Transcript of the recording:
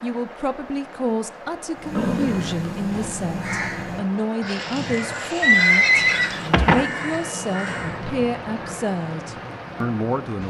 You will probably cause utter confusion in the set, annoy the others forming it, and make yourself appear absurd. Learn more to annoy